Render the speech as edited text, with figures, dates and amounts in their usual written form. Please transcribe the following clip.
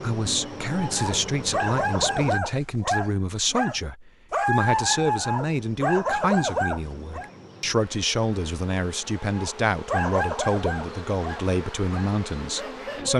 I was carried through the streets at lightning speed and taken to the room of a soldier, whom I had to serve as a maid and do all kinds of menial work. He shrugged his shoulders with an air of stupendous doubt when Rod had told him that the gold lay between the mountains. So